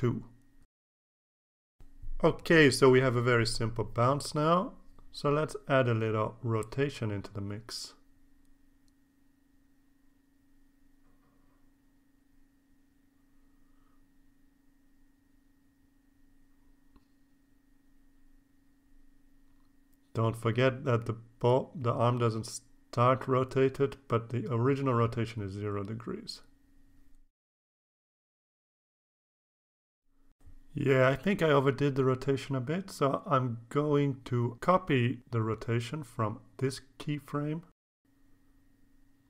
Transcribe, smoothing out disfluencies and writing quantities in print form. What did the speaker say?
2. Okay, so we have a very simple bounce now. So let's add a little rotation into the mix. Don't forget that the arm doesn't start rotated, but the original rotation is 0 degrees. Yeah, I think I overdid the rotation a bit, so I'm going to copy the rotation from this keyframe